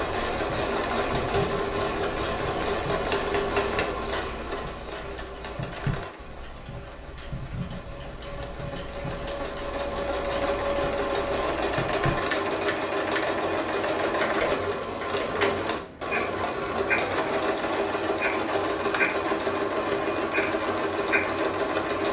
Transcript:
(no speech)